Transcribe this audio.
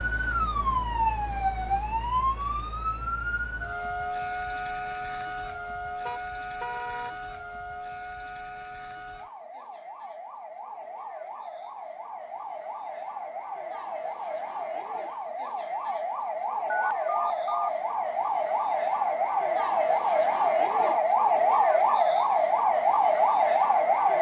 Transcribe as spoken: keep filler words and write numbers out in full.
(no speech)